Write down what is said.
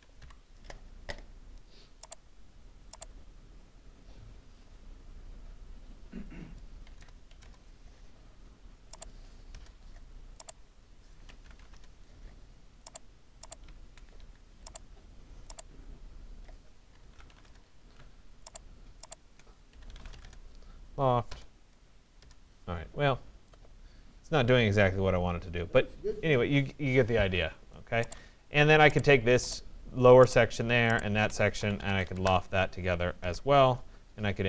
Loft. All right, well, it's not doing exactly what I want it to do, but anyway, you get the idea, okay? And then I could take this lower section there and that section, and I could loft that together as well, and I could